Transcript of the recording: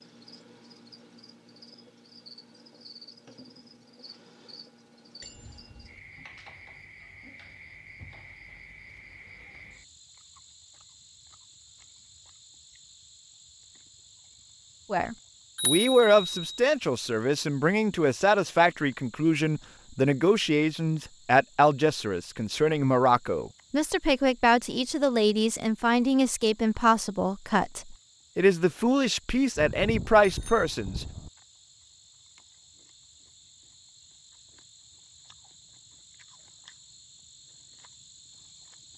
Where? We were of substantial service in bringing to a satisfactory conclusion the negotiations at Algeciras concerning Morocco. Mr. Pickwick bowed to each of the ladies and, finding escape impossible, cut. It is the foolish peace at any price persons.